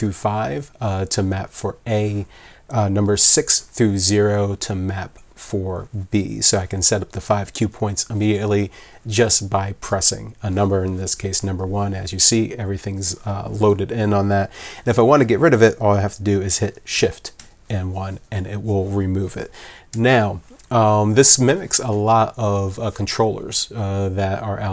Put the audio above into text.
through 5 to map for A, numbers 6 through 0 to map for B. So I can set up the 5 cue points immediately just by pressing a number, in this case number 1. As you see, everything's loaded in on that. And if I want to get rid of it, all I have to do is hit Shift and 1 and it will remove it. Now, this mimics a lot of controllers that are out